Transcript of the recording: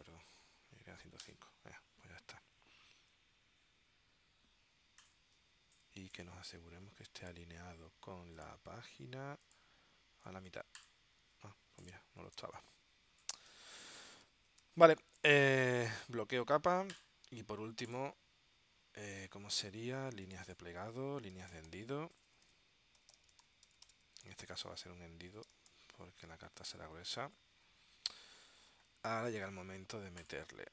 Perdón, iré a 105. Pues ya está. Y que nos aseguremos que esté alineado con la página a la mitad. Pues mira, no lo estaba. Vale, bloqueo capa. Y por último, ¿cómo sería? Líneas de plegado, líneas de hendido. En este caso va a ser un hendido porque la carta será gruesa. Ahora llega el momento de meterle